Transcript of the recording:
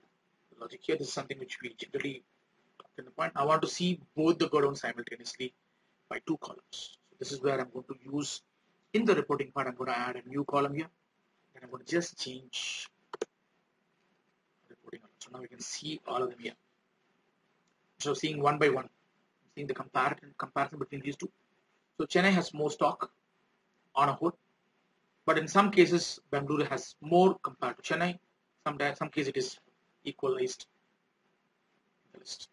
logic here. This is something which we generally in the point. I want to see both the go down simultaneously by 2 columns. So this is where I'm going to use in the reporting part. I'm going to add a new column here, and I'm going to just change reporting. So now we can see all of them here. So seeing one by one, seeing the comparison between these two. So Chennai has more stock on a whole, but in some cases Bengaluru has more compared to Chennai. Some case it is equalized in the list.